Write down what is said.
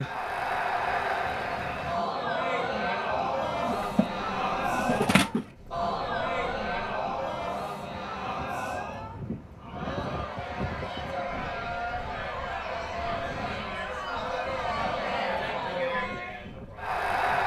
(no speech)